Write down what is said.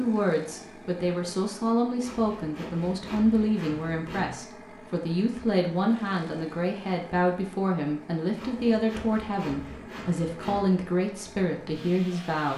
words, but they were so solemnly spoken that the most unbelieving were impressed. For the youth laid one hand on the grey head bowed before him, and lifted the other toward heaven, as if calling the Great Spirit to hear his vow.